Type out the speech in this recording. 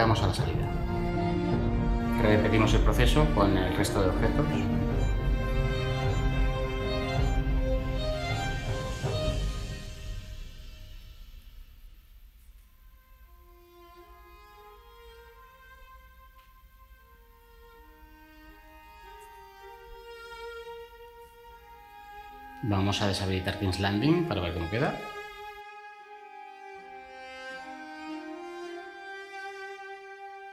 Vamos a la salida. Repetimos el proceso con el resto de objetos. Vamos a deshabilitar King's Landing para ver cómo queda.